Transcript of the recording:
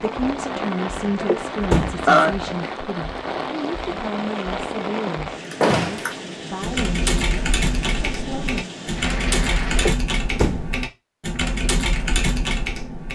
The king's attorney seemed to experience a sensation of pity. He looked upon Maria severely, violently, slowly.